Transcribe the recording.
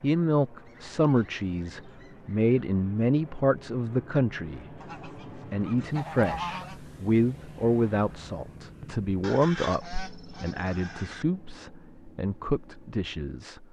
in-milk summer cheese made in many parts of the country and eaten fresh, with or without salt, to be warmed up and added to soups and cooked dishes.